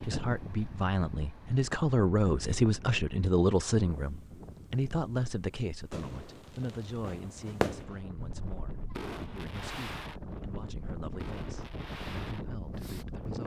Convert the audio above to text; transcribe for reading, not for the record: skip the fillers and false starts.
His heart beat violently, and his color rose as he was ushered into the little sitting room, and he thought less of the case at the moment than of the joy in seeing Miss Vrain once more, and hearing her speak, and watching her lovely face, and compelled to reap the result.